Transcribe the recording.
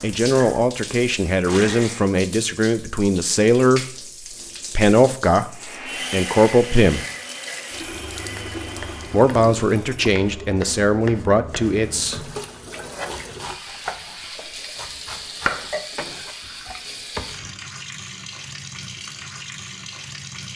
A general altercation had arisen from a disagreement between the sailor Panofka and Corporal Pim. More bows were interchanged and the ceremony brought to its